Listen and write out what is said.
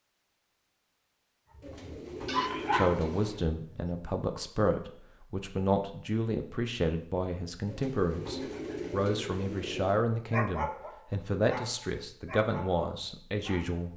showed a wisdom and a public spirit which were not duly appreciated by his contemporaries, rose from every shire in the kingdom, and for that distress the government was, as usual,